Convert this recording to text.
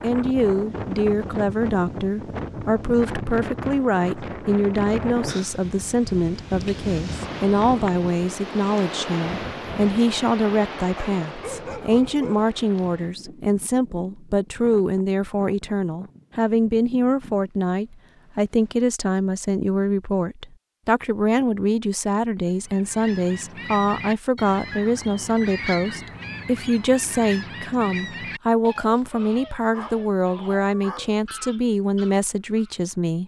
And you, dear clever doctor, are proved perfectly right in your diagnosis of the sentiment of the case. In all thy ways acknowledge him, and he shall direct thy paths. Ancient marching orders, and simple, but true and therefore eternal. Having been here a fortnight, I think it is time I sent you a report. Dr. Brand would read you Saturdays and Sundays. I forgot, there is no Sunday post. If you just say, "Come," I will come from any part of the world where I may chance to be when the message reaches me.